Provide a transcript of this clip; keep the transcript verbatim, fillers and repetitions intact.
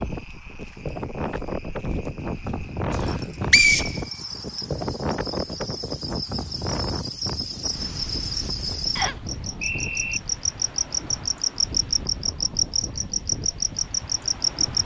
(no speech)